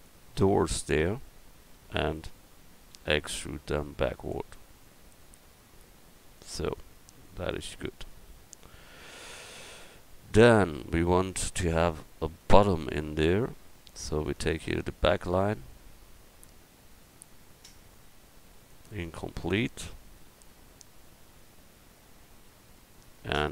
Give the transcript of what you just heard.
doors there and extrude them backward. So that is good. Then we want to have a bottom in there, so we take here the back line, incomplete, and